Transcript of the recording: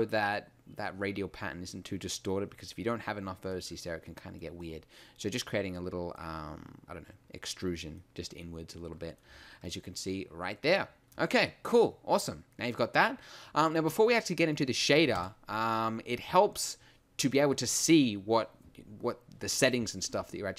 that radial pattern isn't too distorted, because if you don't have enough vertices there, it can kind of get weird. So just creating a little, I don't know, extrusion just inwards a little bit, as you can see right there. Okay, cool, awesome. Now you've got that. Now before we actually get into the shader, it helps to be able to see what the settings and stuff that you're actually